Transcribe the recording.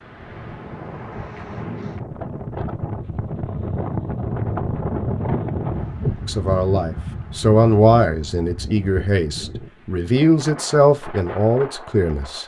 Of our life, so unwise in its eager haste, reveals itself in all its clearness.